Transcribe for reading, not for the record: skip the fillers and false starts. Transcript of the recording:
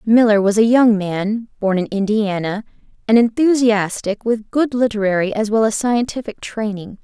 Miller was a young man, born in Indiana, and enthusiastic with good literary as well as scientific training.